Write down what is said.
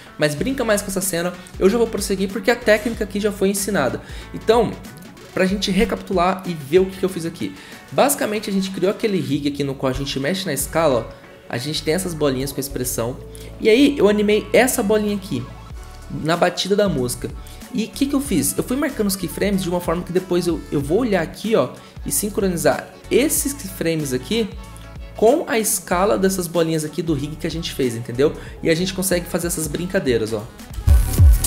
Mas brinca mais com essa cena, eu já vou prosseguir porque a técnica aqui já foi ensinada. Então, pra gente recapitular e ver o que eu fiz aqui. Basicamente a gente criou aquele rig aqui no qual a gente mexe na escala, ó. A gente tem essas bolinhas com expressão. E aí eu animei essa bolinha aqui, na batida da música. E o que eu fiz? Eu fui marcando os keyframes de uma forma que depois eu vou olhar aqui, ó, e sincronizar esses keyframes aqui com a escala dessas bolinhas aqui do rig que a gente fez, entendeu? E a gente consegue fazer essas brincadeiras, ó.